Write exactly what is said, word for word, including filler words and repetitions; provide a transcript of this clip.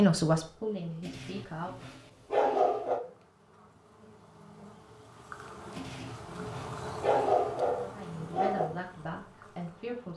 Also was pulling his beak out. Red and black back and fearful